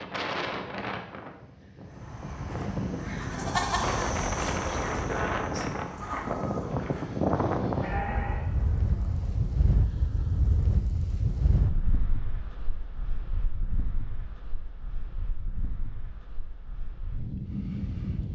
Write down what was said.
(no speech)